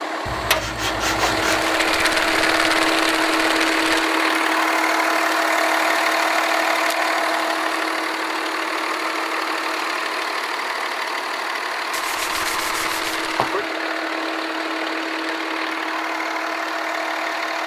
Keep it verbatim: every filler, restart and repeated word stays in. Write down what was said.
(no speech)